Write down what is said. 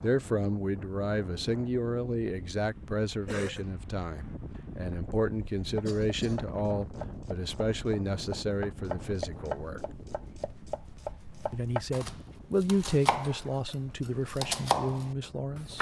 Therefrom, we derive a singularly exact preservation of time, an important consideration to all, but especially necessary for the physical work. Then he said, "Will you take Miss Lawson to the refreshment room, Miss Lawrence?"